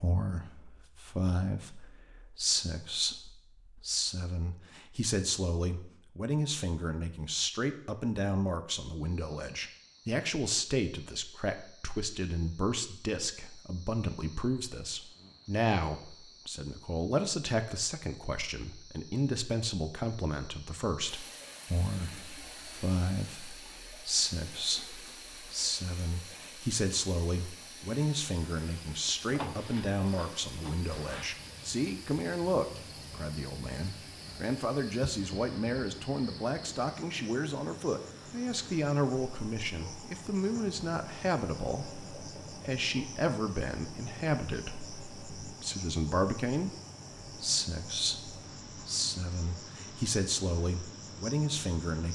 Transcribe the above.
4, 5, 6, 7, he said slowly, wetting his finger and making straight up and down marks on the window ledge. The actual state of this cracked, twisted, and burst disc abundantly proves this. Now, said Nicole, let us attack the second question, an indispensable complement of the first. 4, 5, 6, 7, he said slowly, wetting his finger and making straight up and down marks on the window ledge. See, come here and look, cried the old man. Grandfather Jesse's white mare has torn the black stocking she wears on her foot. I ask the Honorable Commission, if the moon is not habitable, has she ever been inhabited? Citizen Barbicane? 6, 7, he said slowly, wetting his finger and making